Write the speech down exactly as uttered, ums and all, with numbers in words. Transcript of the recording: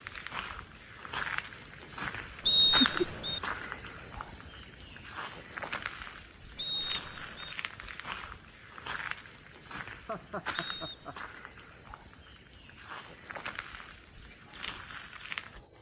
(no speech)